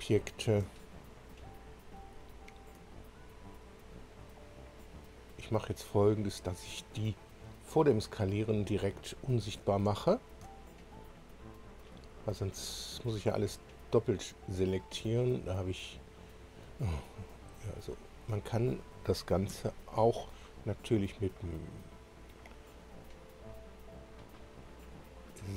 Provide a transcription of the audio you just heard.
Objekte. Ich mache jetzt Folgendes, dass ich die vor dem Skalieren direkt unsichtbar mache. Weil sonst muss ich ja alles doppelt selektieren. Da habe ich... Also man kann das Ganze auch natürlich mit dem